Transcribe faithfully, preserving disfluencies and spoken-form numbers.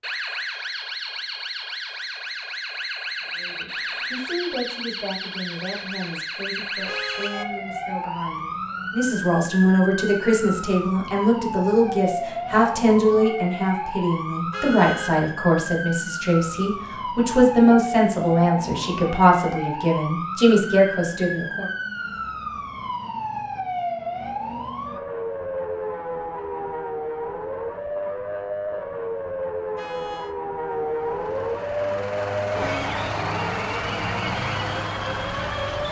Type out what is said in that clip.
He soon gets he was back again with Aunt Hannah's crazy foot trailing in the snow behind him. Missus Ralston went over to the Christmas table and looked at the little gifts half tenderly and half pityingly. "The right side, of course," said Missus Tracy, which was the most sensible answer she could possibly have given. Jimmy Scarecrow stood in the corner.